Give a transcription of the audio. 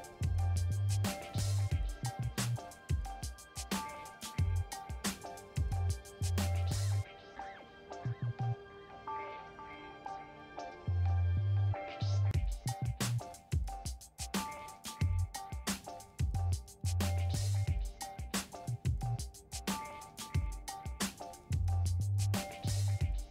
(no speech)